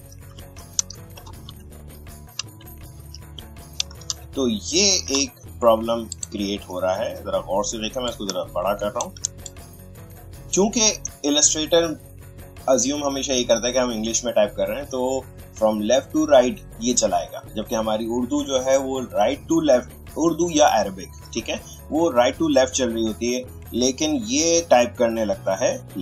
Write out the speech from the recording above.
तो ये एक प्रॉब्लम क्रिएट हो रहा है। जरा गौर से देखा, मैं इसको जरा बड़ा कर रहा हूं। चूंकि इलस्ट्रेटर अज्यूम हमेशा ये करता है कि हम इंग्लिश में टाइप कर रहे हैं, तो फ्रॉम लेफ्ट टू राइट ये चलाएगा, जबकि हमारी उर्दू जो है वो राइट टू लेफ्ट, उर्दू या अरबिक, ठीक है, वो राइट टू लेफ्ट चल रही होती है, लेकिन ये टाइप करने लगता है